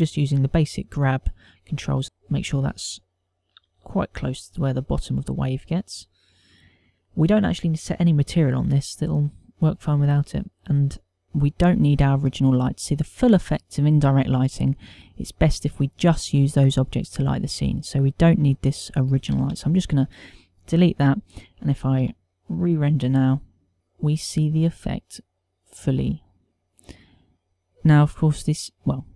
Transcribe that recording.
just using the basic grab controls, make sure that's quite close to where the bottom of the wave gets. We don't actually need to set any material on this, that'll work fine without it, and we don't need our original lights. See, the full effect of indirect lighting, it's best if we just use those objects to light the scene, so we don't need this original light. So I'm just going to delete that, and if I re-render now, we see the effect fully. Now of course this, well,